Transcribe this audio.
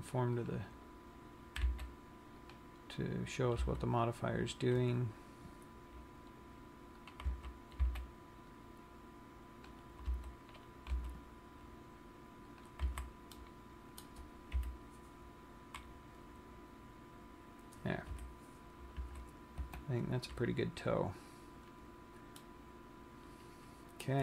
conform to show us what the modifier is doing. There. I think that's a pretty good toe.